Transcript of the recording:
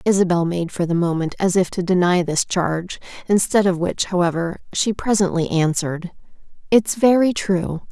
Isabel made for the moment as if to deny this charge, instead of which, however, she presently answered, "It's very true.